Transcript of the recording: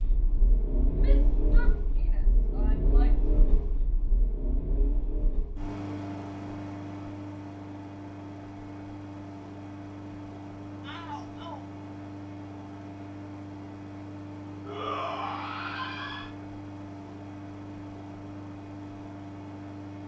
(no speech)